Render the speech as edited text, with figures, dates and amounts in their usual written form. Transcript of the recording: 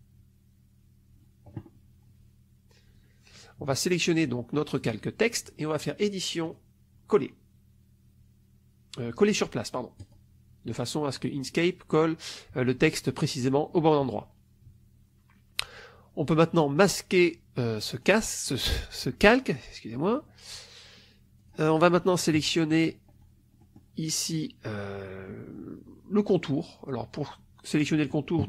On va sélectionner donc notre calque texte et on va faire édition, coller. Coller sur place, pardon. De façon à ce que Inkscape colle le texte précisément au bon endroit. On peut maintenant masquer ce calque, excusez-moi. On va maintenant sélectionner ici le contour. Alors pour sélectionner le contour,